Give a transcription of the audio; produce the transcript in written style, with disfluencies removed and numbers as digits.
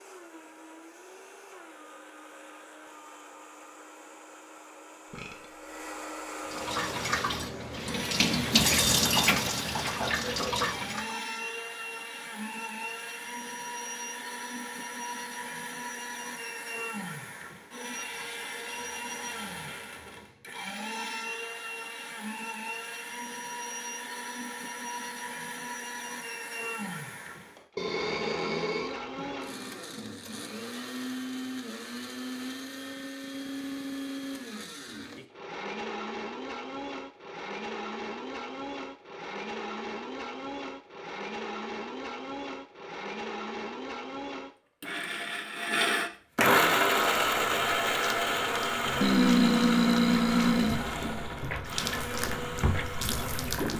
(no speech)